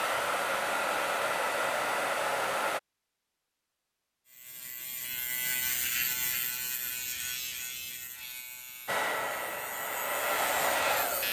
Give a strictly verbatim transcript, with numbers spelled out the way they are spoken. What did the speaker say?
(no speech)